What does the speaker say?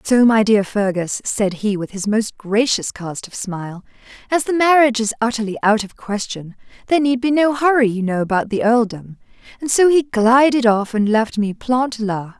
"So, my dear Fergus," said he with his most gracious cast of smile, "as the marriage is utterly out of question, there need be no hurry, you know, about the earldom." And so he glided off and left me plante là,